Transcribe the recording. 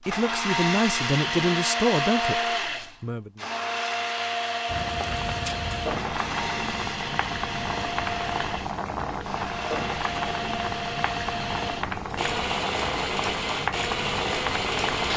It looks even nicer than it did in the store, don't it? Murmured Nick.